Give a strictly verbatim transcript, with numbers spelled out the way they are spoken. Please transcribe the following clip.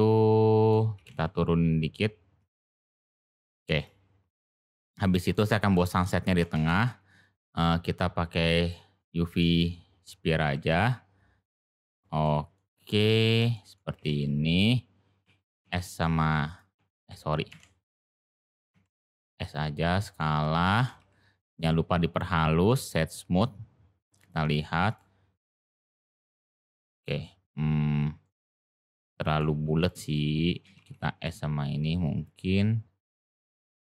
kita turun dikit. Oke. Habis itu saya akan bawa sunsetnya di tengah. Uh, kita pakai U V sphere aja. Oke, seperti ini. S sama, eh sorry. S aja, skala. Jangan lupa diperhalus, set smooth. Kita lihat. Oke, hmm, terlalu bulat sih. Kita S sama ini mungkin.